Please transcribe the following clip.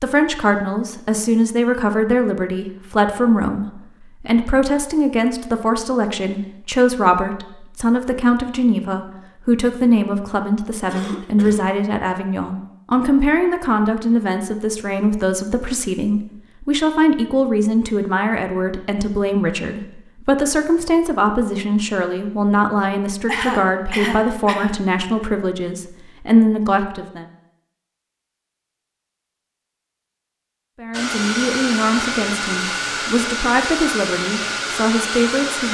The French cardinals, as soon as they recovered their liberty, fled from Rome, and protesting against the forced election, chose Robert, son of the Count of Geneva, who took the name of Clement VII and resided at Avignon. On comparing the conduct and events of this reign with those of the preceding, we shall find equal reason to admire Edward and to blame Richard, but the circumstance of opposition surely will not lie in the strict regard paid by the former to national privileges and the neglect of them. Barons immediately in arms against him, was deprived of his liberty, saw his favorites, his